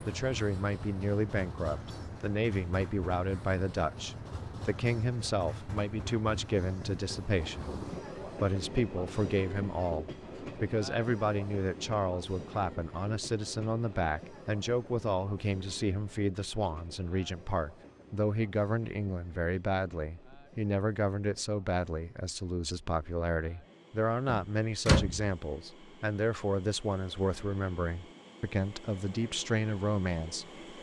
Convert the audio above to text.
The treasury might be nearly bankrupt. The navy might be routed by the Dutch. The king himself might be too much given to dissipation. But his people forgave him all, because everybody knew that Charles would clap an honest citizen on the back and joke with all who came to see him feed the swans in Regent Park. Though he governed England very badly, he never governed it so badly as to lose his popularity. There are not many such examples, and therefore this one is worth remembering, significant of the deep strain of romance